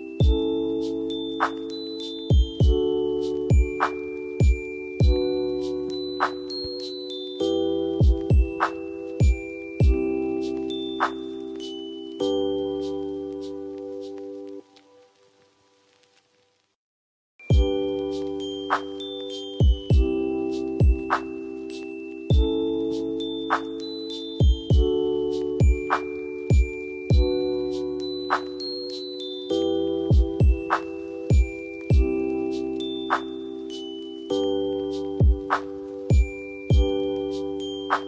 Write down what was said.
(no speech)